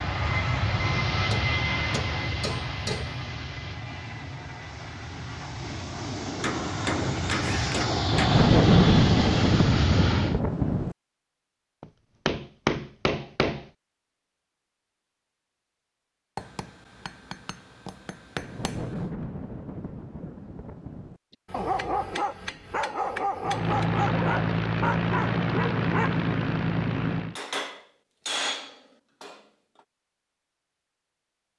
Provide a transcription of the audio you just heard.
(no speech)